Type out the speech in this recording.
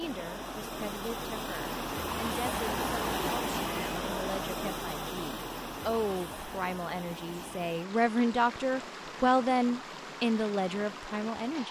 remainder was credited to her, and guesses something else she found in the ledger kept by G. Oh, primal energy, you say. Reverend Doctor? Well then, in the ledger of primal energy.